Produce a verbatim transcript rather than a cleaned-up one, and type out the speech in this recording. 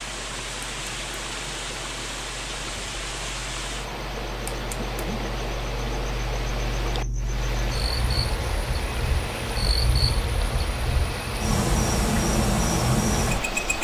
(no speech)